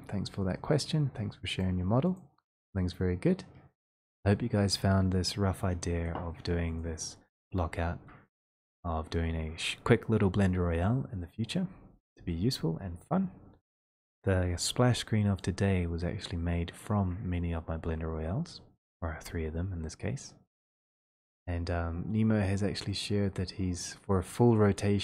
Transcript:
Thanks for that question. Thanks for sharing your model. Things very good. I hope you guys found this rough idea of doing this block out, of doing a quick little Blender Royale in the future to be useful and fun. The splash screen of today was actually made from many of my Blender Royales, or 3 of them in this case. And Nemo has actually shared that he's, for a full rotation,